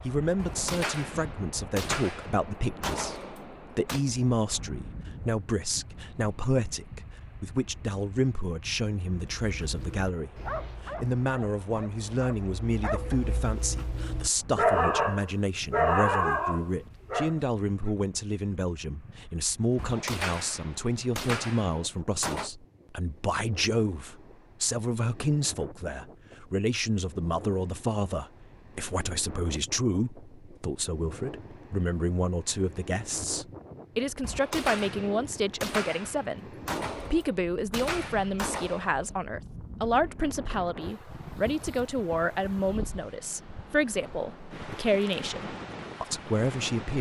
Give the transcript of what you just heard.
He remembered certain fragments of their talk about the pictures, the easy mastery, now brisk, now poetic, with which Dalrymple had shown him the treasures of the gallery, in the manner of one whose learning was merely the food of fancy, the stuff on which imagination and reverie grew rich. She and Dalrymple went to live in Belgium, in a small country house some 20 or 30 miles from Brussels. And by Jove, several of her kinsfolk there, relations of the mother or the father, if what I suppose is true, thought Sir Wilfrid, remembering one or two of the guests. It is constructed by making one stitch and forgetting 7. Peekaboo is the only friend the mosquito has on Earth. A large principality, ready to go to war at a moment's notice. For example, Carrie Nation. But wherever she appeared,